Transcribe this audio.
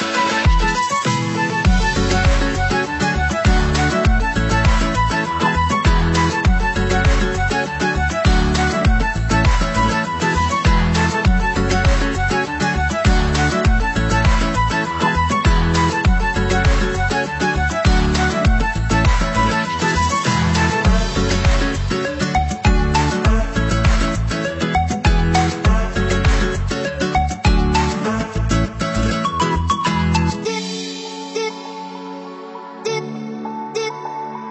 (no speech)